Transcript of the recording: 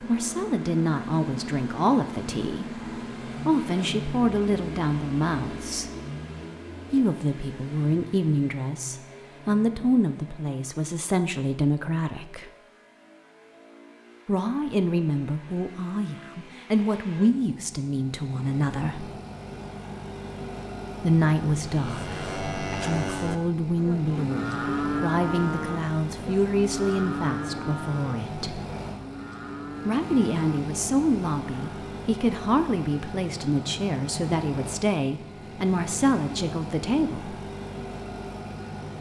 Marcella did not always drink all of the tea. Often she poured a little down their mouths. Few of the people were in evening dress, and the tone of the place was essentially democratic. Try and remember who I am and what we used to mean to one another. The night was dark, and a cold wind blew, driving the clouds furiously and fast before it. Raggedy Andy was so lumpy he could hardly be placed in a chair so that he would stay, and Marcella jiggled the table.